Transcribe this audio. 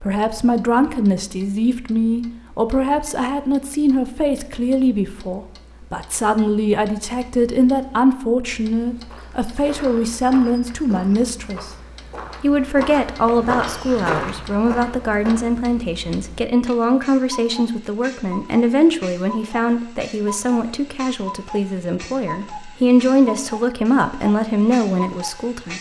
Perhaps my drunkenness deceived me, or perhaps I had not seen her face clearly before, but suddenly I detected in that unfortunate a fatal resemblance to my mistress. He would forget all about school hours, roam about the gardens and plantations, get into long conversations with the workmen, and eventually, when he found that he was somewhat too casual to please his employer, he enjoined us to look him up and let him know when it was school time.